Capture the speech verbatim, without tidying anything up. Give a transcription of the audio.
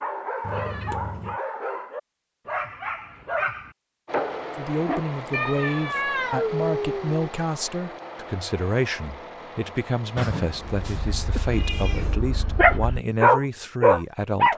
For the opening of the grave at Market Milcaster to consideration, it becomes manifest that it is the fate of at least one in every three adult